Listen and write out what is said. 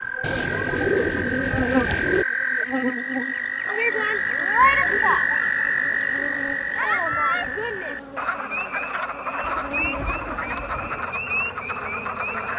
here's one right at the top. Oh my goodness.